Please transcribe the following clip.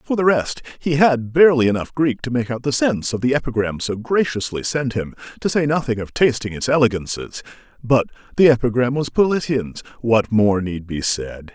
For the rest, he had barely enough Greek to make out the sense of the epigram so graciously sent him, to say nothing of tasting its elegances. But the epigram was Politian's. What more need be said?